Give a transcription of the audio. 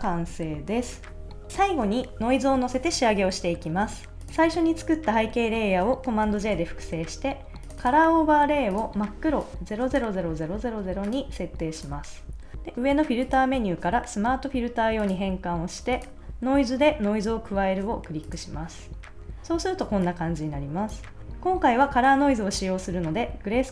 完成です。最後にノイズを乗せて仕上げをしていきます。最初に作った背景レイヤーをコマンド J で複製して、カラーオーバーレイを真っ黒000000に設定します。で、上のフィルターメニューからスマートフィルター用に変換をして、ノイズでノイズを加えるをクリックします。そうするとこんな感じになります。今回はカラーノイズを使用するので、グレース